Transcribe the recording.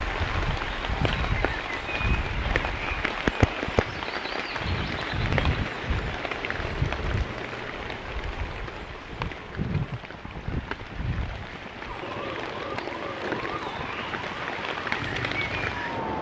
(no speech)